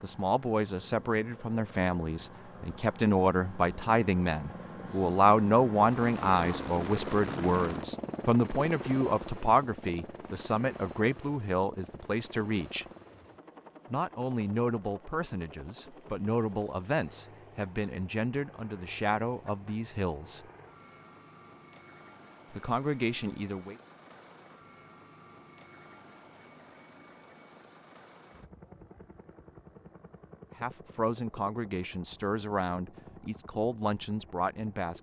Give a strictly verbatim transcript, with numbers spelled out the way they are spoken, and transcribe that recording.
The small boys are separated from their families and kept in order by tithing men, who allowed no wandering eyes or whispered words. From the point of view of topography, the summit of Great Blue Hill is the place to reach. Not only notable personages, but notable events have been engendered under the shadow of these hills. The congregation either waits half-frozen congregation stirs around, eats cold luncheons brought in baskets,